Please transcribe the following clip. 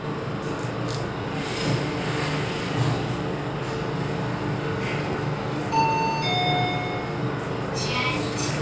(no speech)